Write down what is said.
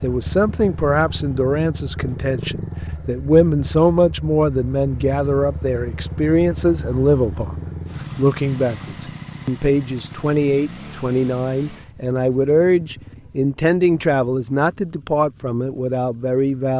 There was something perhaps in Dorance's contention that women so much more than men gather up their experiences and live upon them, looking backwards. In pages 28, 29, and I would urge intending travelers not to depart from it without very valuable